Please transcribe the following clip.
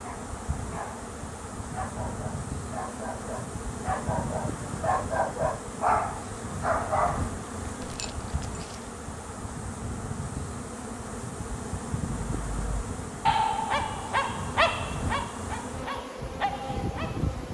(no speech)